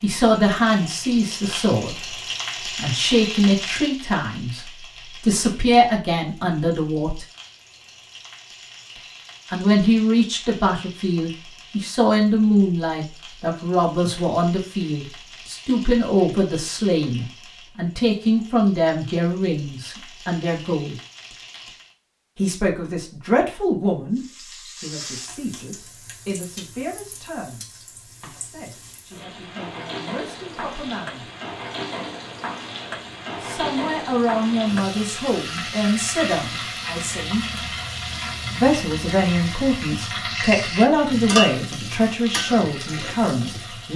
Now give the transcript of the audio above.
He saw the hand seize the sword and, shaking it 3 times, disappear again under the water. And when he reached the battlefield, he saw in the moonlight that robbers were on the field, stooping over the slain and taking from them their rings and their gold. He spoke of this dreadful woman, who was defeated, in the severest terms, and said she had behaved in a most improper manner. Somewhere around your mother's home in Sidon, I think. Vessels of any importance kept well out of the way of the treacherous shoals and currents